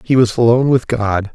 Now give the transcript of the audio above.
He was alone with God,